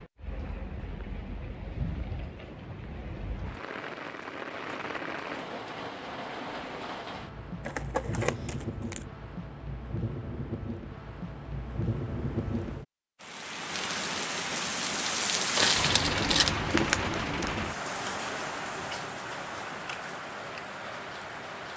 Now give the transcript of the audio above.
(no speech)